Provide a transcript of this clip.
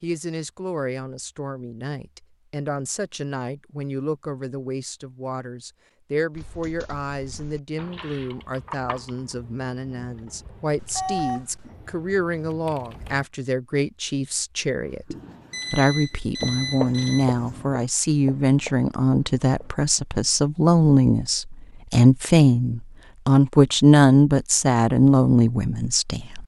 He is in his glory on a stormy night. And on such a night, when you look over the waste of waters, there before your eyes in the dim gloom are thousands of Mananans, white steeds, careering along after their great chief's chariot. But I repeat my warning now, for I see you venturing on to that precipice of loneliness and fame on which none but sad and lonely women stand.